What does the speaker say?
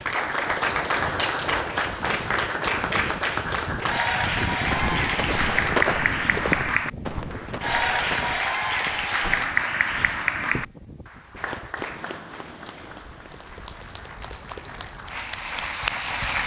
(no speech)